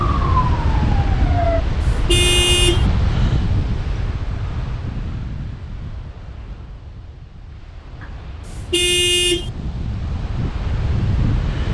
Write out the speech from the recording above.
(no speech)